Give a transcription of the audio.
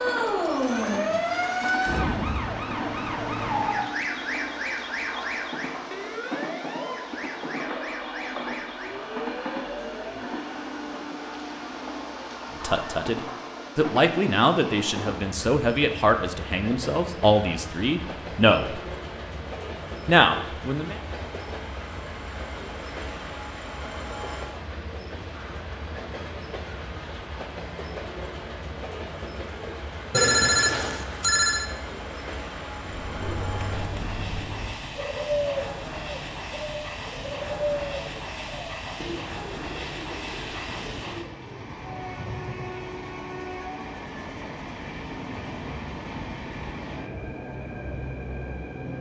Tut-tutted. Is it likely now that they should have been so heavy at heart as to hang themselves, all these three? No. Now, when the man...